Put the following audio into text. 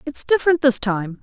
It's different this time.